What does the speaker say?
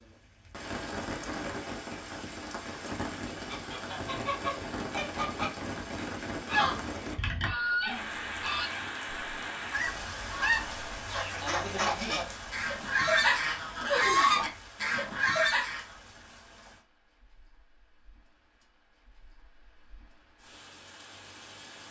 (no speech)